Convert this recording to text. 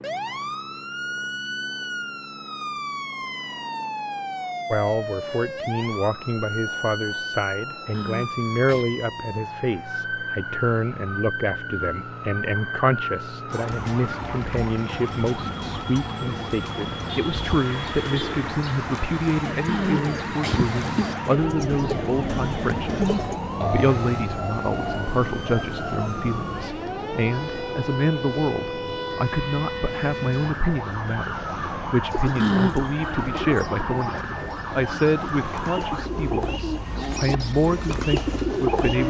12 or 14 walking by his father's side and glancing merrily up at his face. I turn and look after them, and am conscious that I have missed companionship most sweet and sacred. It was true that Miss Gibson had repudiated any feelings for Susan other than those of old-time friendship. But young ladies are not always impartial judges of their own feelings, and, as a man of the world, I could not but have my own opinion on the matter, which opinion I believed to be shared by Thorndyke. I said with conscious feebleness, I am more than thankful to have been able